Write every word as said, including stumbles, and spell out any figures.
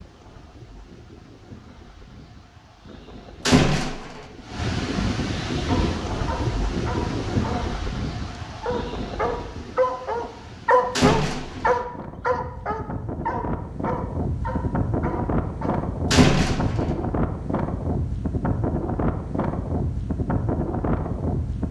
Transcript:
(no speech)